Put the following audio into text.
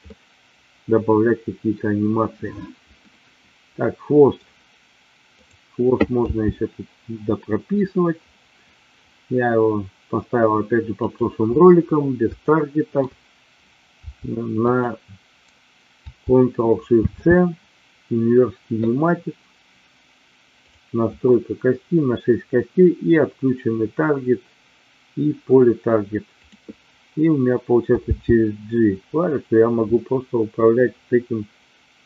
добавлять какие-то анимации. Так, хвост. Хвост можно еще тут допрописывать. Я его поставил опять же по прошлым роликам, без таргетов. На Ctrl-Shift-C. Universe Kinematic. Настройка костей на 6 костей и отключенный таргет и поле таргет. И у меня получается через G клавишу я могу просто управлять этим